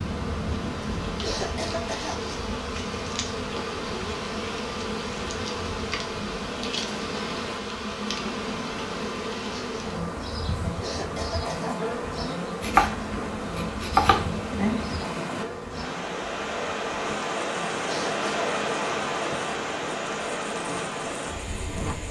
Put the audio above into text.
(no speech)